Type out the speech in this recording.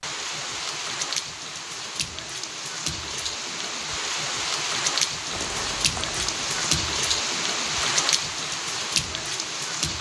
(no speech)